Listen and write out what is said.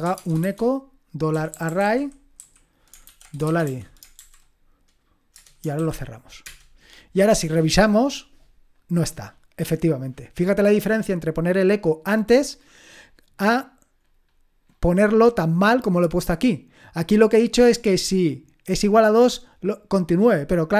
haga un echo $array $i. Y ahora lo cerramos. Y ahora si revisamos, no está, efectivamente. Fíjate la diferencia entre poner el echo antes a ponerlo tan mal como lo he puesto aquí. Aquí lo que he dicho es que si es igual a 2, continúe, pero claro,